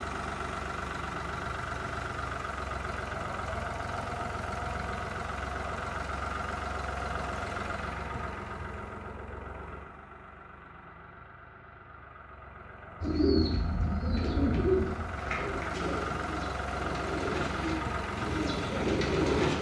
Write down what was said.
(no speech)